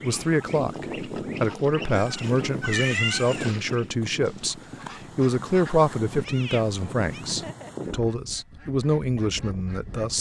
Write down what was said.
It was 3 o'clock. At 1/4 a merchant presented himself to insure 2 ships. It was a clear profit of 15,000 francs, he told us. It was no Englishman that thus